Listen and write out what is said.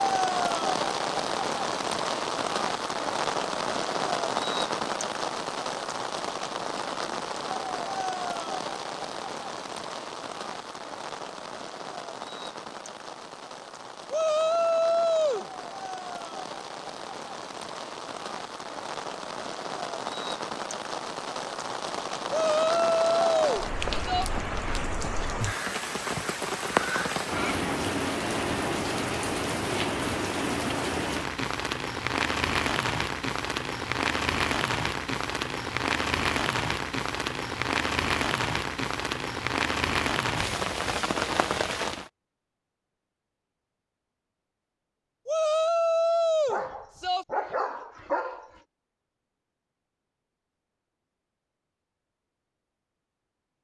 (no speech)